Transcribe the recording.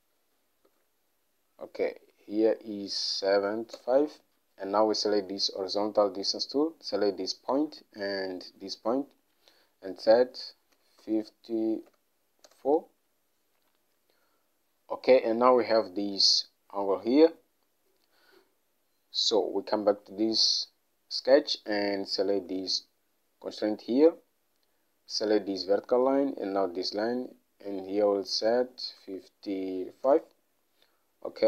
Okay, here is 75, and now we select this horizontal distance tool, select this point, and set 54. Okay, and now we have this angle here, so we come back to this sketch and select this constraint here, select this vertical line and now this line, and here we'll set 55. Okay.